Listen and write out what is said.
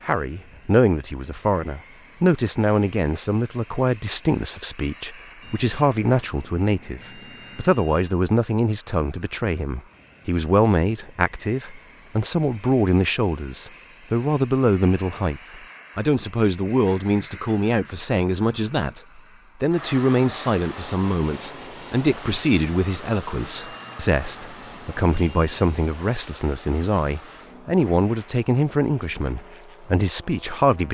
Harry, knowing that he was a foreigner, noticed now and again some little acquired distinctness of speech, which is hardly natural to a native, but otherwise there was nothing in his tongue to betray him. He was well made, active, and somewhat broad in the shoulders, though rather below the middle height. "I don't suppose the world means to call me out for saying as much as that." Then the two remained silent for some moments, and Dick proceeded with his eloquence. Zest, accompanied by something of restlessness in his eye, anyone would have taken him for an Englishman, and his speech hardly